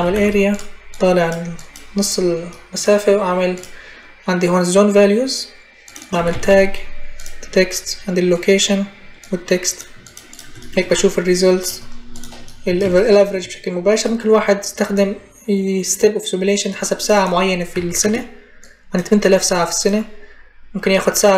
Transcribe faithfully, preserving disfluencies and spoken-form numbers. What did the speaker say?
اعمل اريا طالع نص المسافة واعمل عندي هون زون فاليوز واعمل تاج تكست عندي اللوكيشن والتكست هيك بشوف الريزلتس الافريج بشكل مباشر. ممكن الواحد يستخدم ستيب اوف سيميليشن حسب ساعة معينة في السنة، عندي ثمانية آلاف ساعة في السنة، ممكن ياخد ساعة